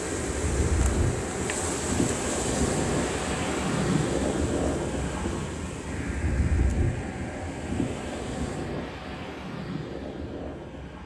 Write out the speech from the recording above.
(no speech)